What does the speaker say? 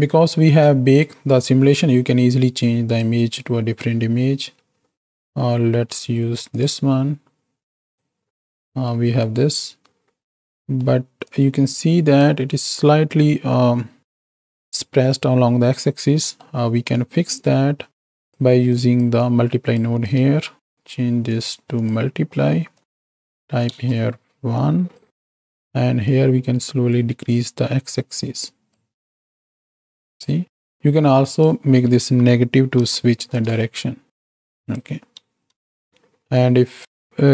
Because we have baked the simulation, you can easily change the image to a different image. Let's use this one. We have this, but you can see that it is slightly spread along the x-axis. We can fix that by using the multiply node here. Change this to multiply, type here 1, and here we can slowly decrease the x-axis. See, you can also make this negative to switch the direction. Okay, and if